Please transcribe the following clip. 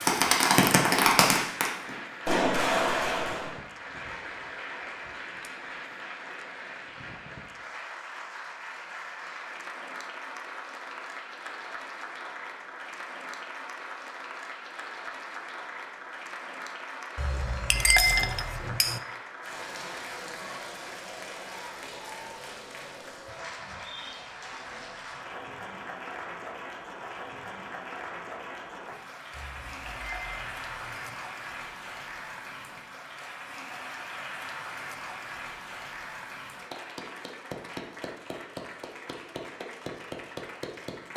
(no speech)